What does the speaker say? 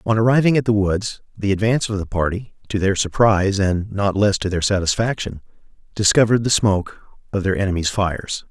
On arriving at the woods, the advance of the party, to their surprise and not less to their satisfaction, discovered the smoke of their enemies' fires.